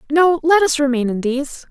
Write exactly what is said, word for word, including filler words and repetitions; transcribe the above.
No, let us remain in these.